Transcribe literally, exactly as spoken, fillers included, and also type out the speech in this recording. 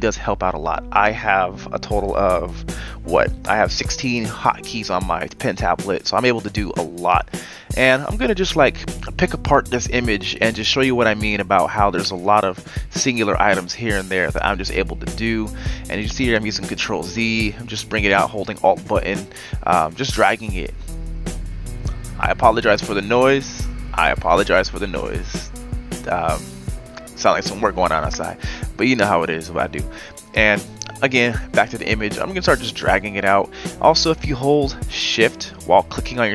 does help out a lot. I have a total of what I have sixteen hotkeys on my pen tablet, so I'm able to do a lot. And I'm gonna just like pick apart this image and just show you what I mean about how there's a lot of singular items here and there that I'm just able to do. And you see here I'm using Control Z. I'm just bringing it out, holding Alt button, um, just dragging it. I apologize for the noise. I apologize for the noise. Um, sound like some work going on outside, but you know how it is, what I do. And again, back to the image, I'm gonna start just dragging it out. Also, if you hold Shift while clicking on your